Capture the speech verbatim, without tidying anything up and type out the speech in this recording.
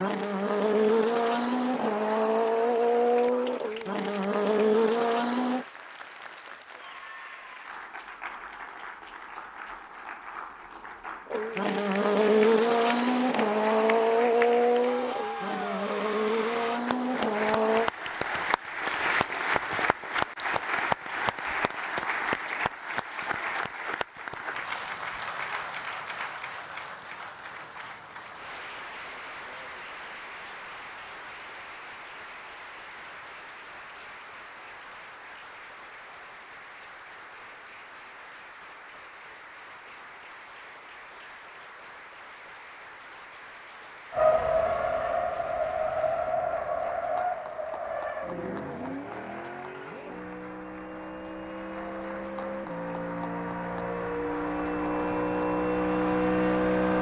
(no speech)